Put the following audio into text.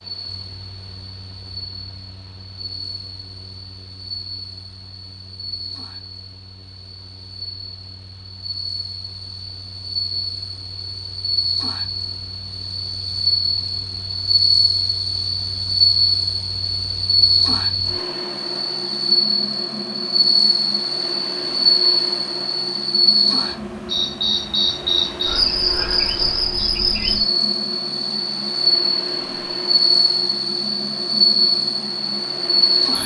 (no speech)